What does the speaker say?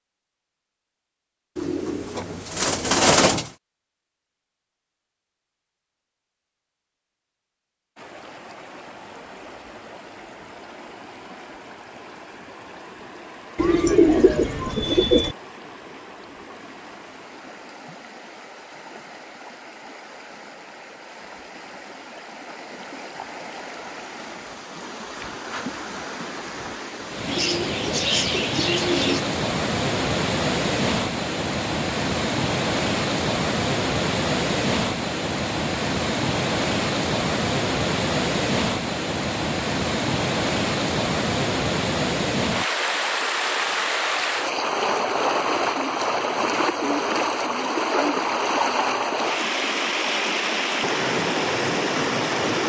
(no speech)